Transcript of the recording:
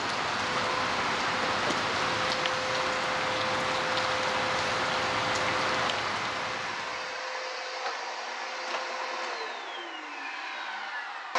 (no speech)